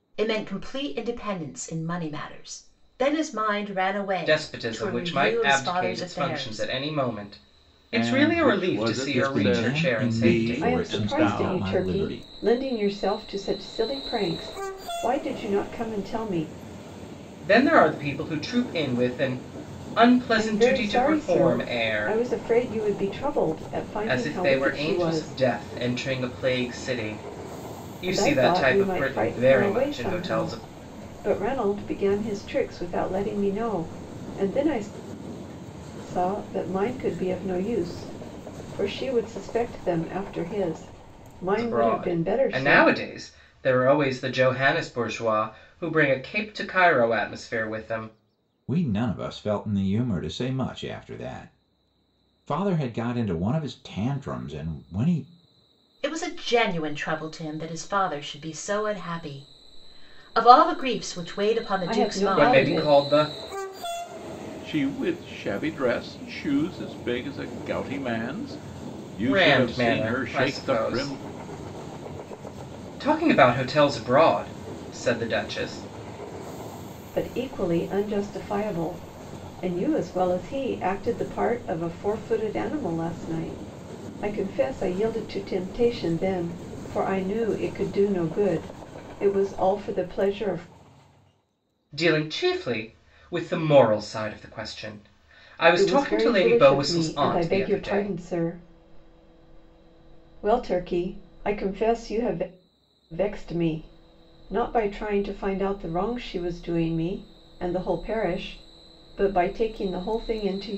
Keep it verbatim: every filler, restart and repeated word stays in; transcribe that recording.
It meant complete independence in money matters. Then his mind ran away. Despotism, which might abdicate its functions at any moment. It's and really a relief to see her reach her chair in safety. I am surprised at you, Turkey, lending yourself to such silly pranks. Why did you not come and tell me? Then there are the people who troop in with an unpleasant duty to perform sir. air. I was afraid you would be troubled at finding as if how they were angels of death entering a plague city. You but see that type of Briton very much in hotels. Of but Ranald began his tricks without letting me know, and then I saw that mine could be of no use, for she would suspect them after his. Mine would have been better. And so. Nowadays, there are always the Johannes bourgeois who bring a Cape to Cairo atmosphere with them. We none of us felt in the humor to say much after that. Father had got into one of his tantrums, and when he... It was a genuine trouble to him that his father should be so unhappy. Of all the griefs which weighed upon the I Duke's mind... What may be called the... She with shabby dress and shoes as big as a gouty man's. You should have seen her shake the brim. Talking about hotels abroad, said the Duchess. But equally unjustifiable. And you, as well as he, acted the part of a four-footed animal last night. I confess I yielded to temptation then, for I knew it could do no good. It was all for the pleasure of... Dealing chiefly with the moral side of the question. I was, was talking to Lady Bowwhistle's aunt I beg the your other pardon, day. Sir. Well, Turkey, I confess you have vexed me, not by trying to find out the wrong she was doing me and the whole parish, but by taking the whole thing into